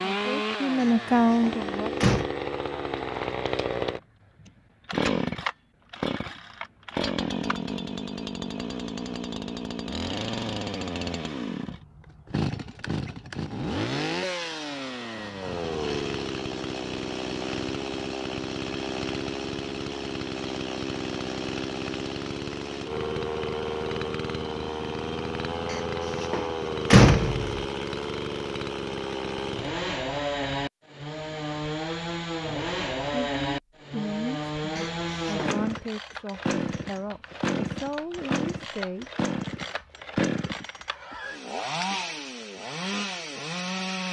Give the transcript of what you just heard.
Count. Of error. So in this case,